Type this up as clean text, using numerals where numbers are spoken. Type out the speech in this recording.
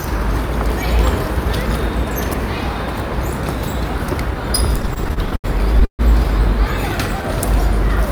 (no speech)